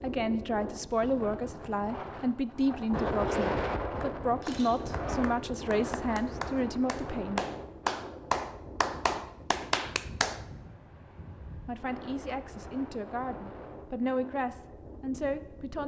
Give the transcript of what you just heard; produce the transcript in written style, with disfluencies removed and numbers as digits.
Again he tried to spoil the work as a fly, and bit deeply into Brok's neck, but Brok did not so much as raise his hand to rid him of the pain. Might find easy access into a garden, but no egress, and so return